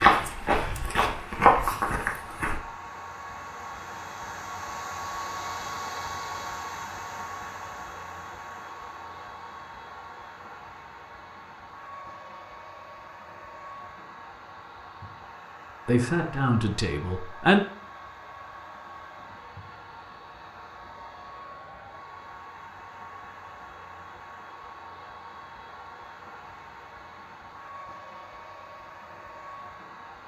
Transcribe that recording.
They sat down to table, and